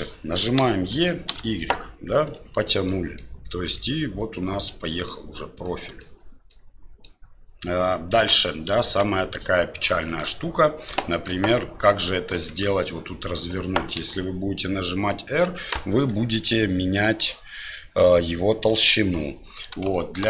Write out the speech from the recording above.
Нажимаем E, Y, да, потянули. То есть и вот у нас поехал уже профиль. Дальше, да, самая такая печальная штука, например, как же это сделать, вот тут развернуть. Если вы будете нажимать R, вы будете менять его толщину. Вот, для